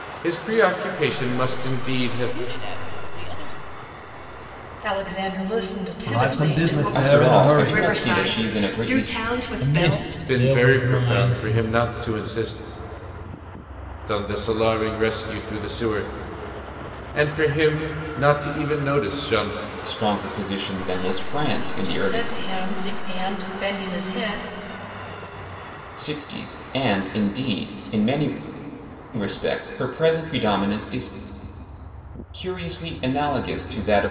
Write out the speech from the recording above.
His preoccupation must indeed have... Alexander listened attentively. I'll have some business there in a hurry. Riverside, through towns with bells. It's been very profound for him not to insist on this alarming rescue through the sewer. And for him not to even notice Jean. Stronger positions than most France can be urged. Said to him, and bending his head. 60s, and indeed, in many respects, her present predominance is curiously analogous to that of